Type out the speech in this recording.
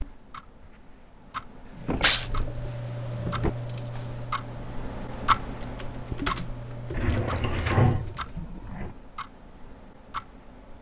(no speech)